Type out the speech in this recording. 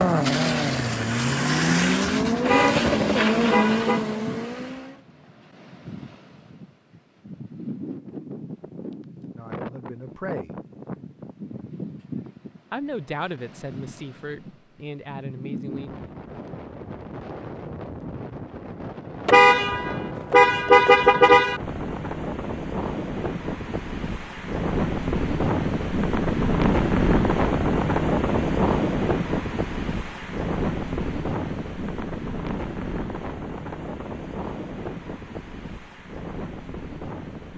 Niall had been a prey. "I've no doubt of it," said Miss Seyffert, and added amazingly,